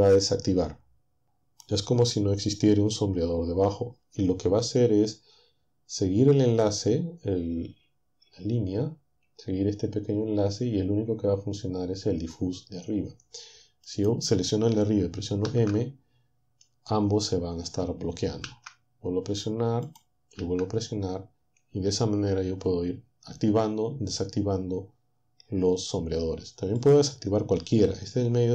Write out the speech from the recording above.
va a desactivar. Es como si no existiera un sombreador debajo. Y lo que va a hacer es seguir el enlace, la línea, seguir este pequeño enlace, y el único que va a funcionar es el diffuse de arriba. Si yo selecciono el de arriba y presiono M, ambos se van a estar bloqueando. Vuelvo a presionar y vuelvo a presionar, y de esa manera yo puedo ir activando, desactivando los sombreadores. También puedo desactivar cualquiera. Este es el medio